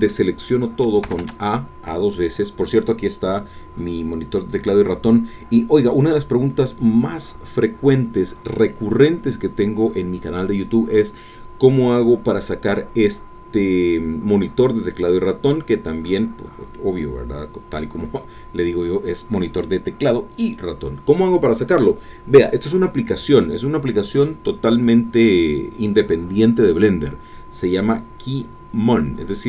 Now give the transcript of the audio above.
deselecciono todo con A dos veces. Por cierto, aquí está mi monitor de teclado y ratón. Y oiga, una de las preguntas más frecuentes, recurrentes que tengo en mi canal de YouTube es ¿cómo hago para sacar este monitor de teclado y ratón? Que también, pues, obvio, ¿verdad? Tal y como le digo yo, es monitor de teclado y ratón. ¿Cómo hago para sacarlo? Vea, esto es una aplicación totalmente independiente de Blender. Se llama Keymon, es decir,